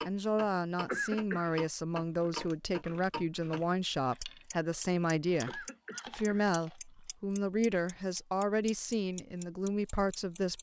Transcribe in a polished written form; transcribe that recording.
Angela, not seeing Marius among those who had taken refuge in the wine shop, had the same idea. Firmel, whom the reader has already seen in the gloomy parts of this